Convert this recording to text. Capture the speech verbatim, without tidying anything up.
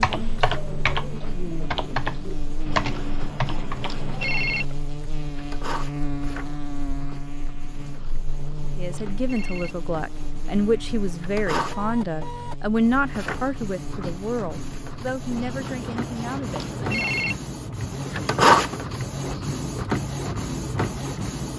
Had given to little Gluck, and which he was very fond of, and would not have parted with for the world, though he never drank anything out of it.